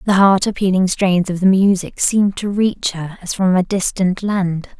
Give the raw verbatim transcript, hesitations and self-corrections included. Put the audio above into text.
The heart-appealing strains of the music seemed to reach her as from a distant land.